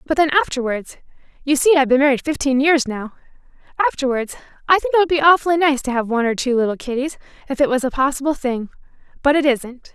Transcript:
But then afterwards, you see I've been married 15 years now. Afterwards, I think it would be awfully nice to have 1 or 2 little kitties if it was a possible thing, but it isn't.